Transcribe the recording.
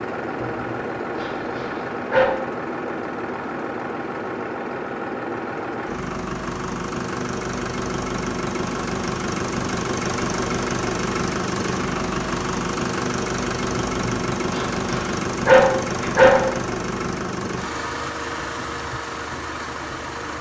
(no speech)